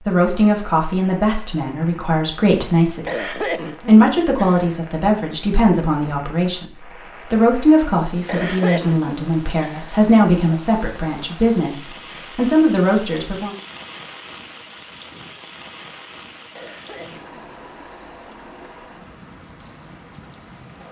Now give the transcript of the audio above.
The roasting of coffee in the best manner requires great nicety, and much of the qualities of the beverage depends upon the operation. The roasting of coffee for the dealers in London and Paris has now become a separate branch of business, and some of the roasters perform.